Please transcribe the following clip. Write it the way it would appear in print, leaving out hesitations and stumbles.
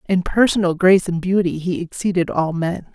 In personal grace and beauty he exceeded all men.